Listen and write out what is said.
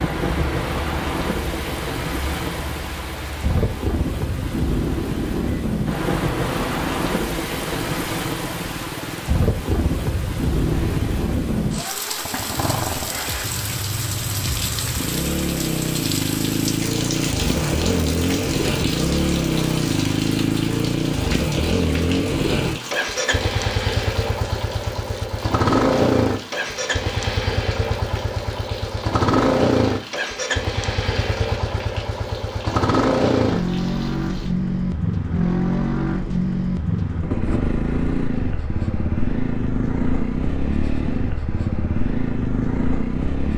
(no speech)